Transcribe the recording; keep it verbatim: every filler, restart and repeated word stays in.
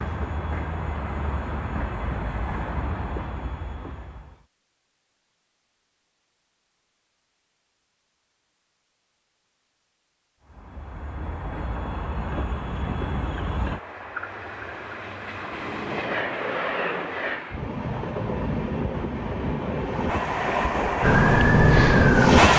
(no speech)